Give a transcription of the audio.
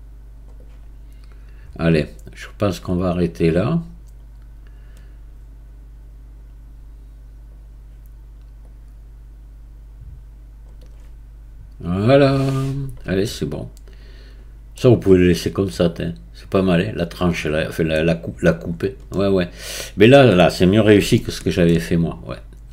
Allez, je pense qu'on va arrêter là. Voilà. Allez, c'est bon. Ça, vous pouvez le laisser comme ça, c'est pas mal, hein. La tranche, là, enfin, la coupe. Ouais. Mais là c'est mieux réussi que ce que j'avais fait moi, ouais.